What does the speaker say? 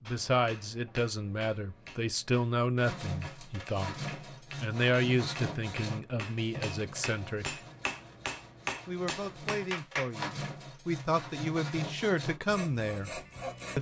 Besides, it doesn't matter. They still know nothing, he thought, and they are used to thinking of me as eccentric. We were both waiting for you. We thought that you would be sure to come there. The